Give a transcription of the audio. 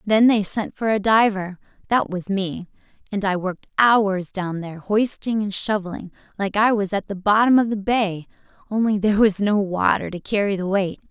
Then they sent for a diver. That was me. And I worked hours down there, hoisting and shoveling, like I was at the bottom of the bay, only there was no water to carry the weight.